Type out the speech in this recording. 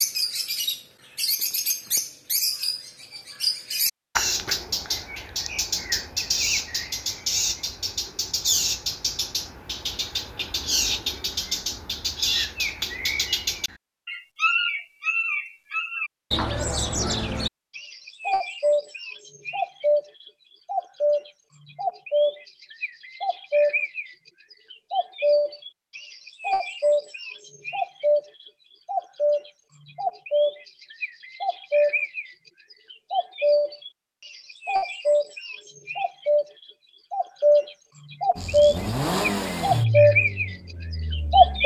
(no speech)